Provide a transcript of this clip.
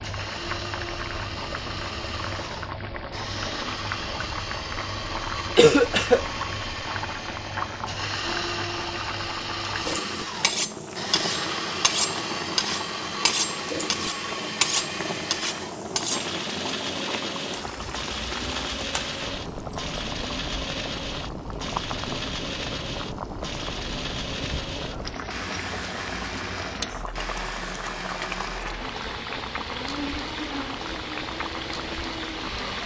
(no speech)